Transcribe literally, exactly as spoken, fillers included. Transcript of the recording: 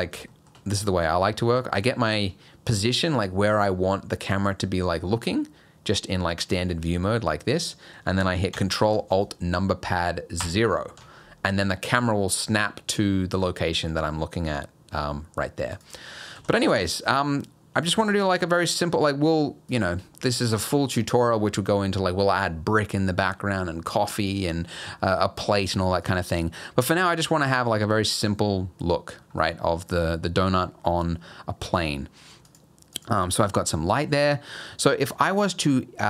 like, this is the way I like to work. I get my position, like where I want the camera to be like looking, just in like standard view mode like this. And then I hit Control Alt number pad zero. And then the camera will snap to the location that I'm looking at um, right there. But anyways, um, I just want to do like a very simple, like we'll, you know, this is a full tutorial which will go into like, we'll add brick in the background and coffee and uh, a plate and all that kind of thing. But for now, I just want to have like a very simple look, right, of the, the donut on a plane. Um, so I've got some light there. So if I was to uh,